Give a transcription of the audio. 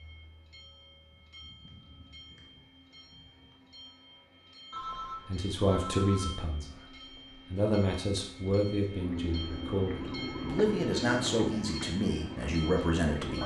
and his wife Teresa Panza, and other matters worthy of being duly recorded. Bolivia is not so easy to me as you represent it to be.